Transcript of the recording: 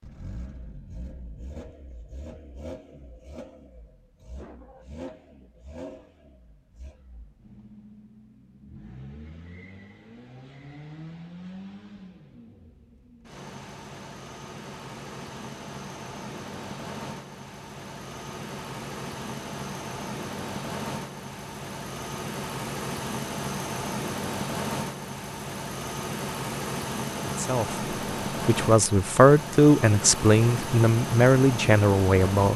Which was referred to and explained in a merely general way above.